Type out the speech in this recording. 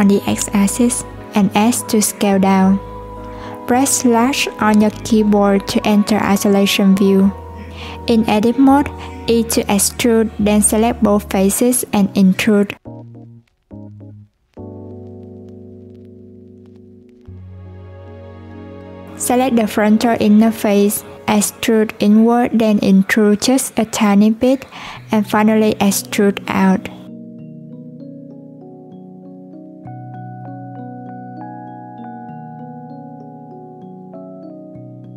on the x-axis and S to scale down. Press / on your keyboard to enter isolation view. In edit mode, E to extrude, then select both faces and intrude. Select the frontal inner face, extrude inward, then intrude just a tiny bit, and finally extrude out.